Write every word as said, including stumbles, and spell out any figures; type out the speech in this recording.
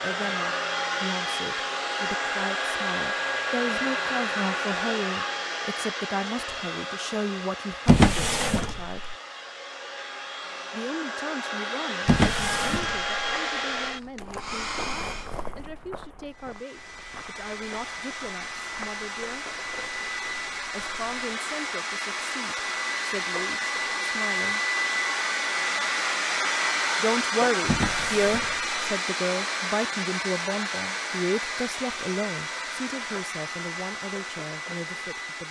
Ravenna, he answered, with a quiet smile. There is no cause now for hurrying, except that I must hurry to show you what you have to do, my child. The only chance we run is that unsuitable young men may think hard and refuse to take our bait. But are we not diplomats, mother dear? A strong incentive to succeed, said Louise, smiling. Don't worry, dear, said the girl, biting into a bonbon. Ruth, thus left alone, seated herself in the one other chair near the foot of the